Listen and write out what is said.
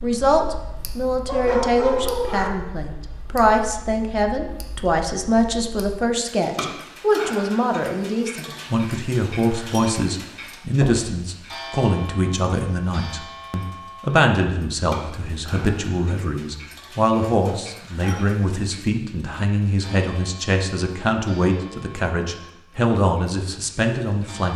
Result, military tailor's pattern plate. Price, thank heaven, twice as much as for the first sketch, which was moderately decent. One could hear hoarse voices in the distance calling to each other in the night. Abandoned himself to his habitual reveries, while the horse, labouring with his feet and hanging his head on his chest as a counterweight to the carriage, held on as if suspended on the flank